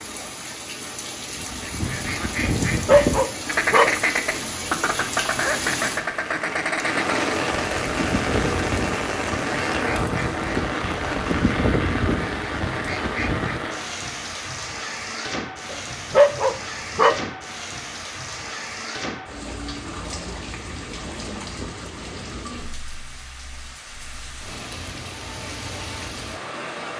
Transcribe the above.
(no speech)